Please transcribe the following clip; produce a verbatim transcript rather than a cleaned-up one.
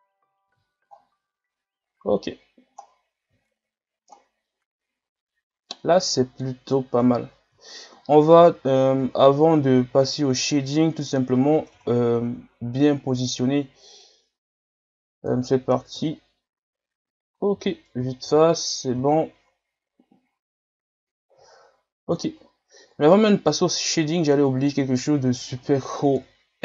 Ok. Là, c'est plutôt pas mal. On va, euh, avant de passer au shading, tout simplement euh, bien positionner euh, cette partie. Ok, vite face, c'est bon. Ok. Mais avant même de passer au shading, j'allais oublier quelque chose de super gros